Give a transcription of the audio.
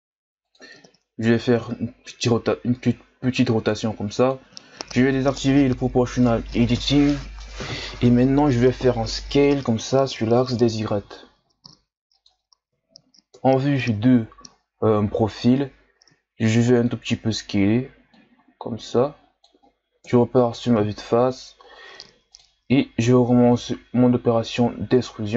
Je vais faire une petite rotation comme ça. Je vais désactiver le proportional editing. Et maintenant je vais faire un scale comme ça sur l'axe des Y. En vue de profil, je vais un tout petit peu scaler comme ça. Je repars sur ma vue de face et je recommence mon opération d'extrusion.